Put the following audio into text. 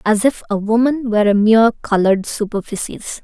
as if a woman were a mere colored superficies.